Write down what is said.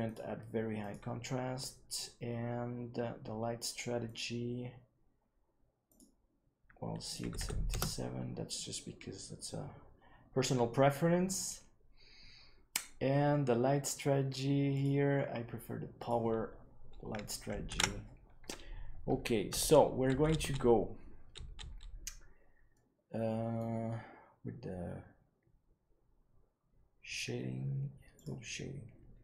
at very high contrast, and the light strategy, well, see it's 77. That's just because it's a personal preference. And the light strategy here, I prefer the power light strategy. Okay, so we're going to go with the shading.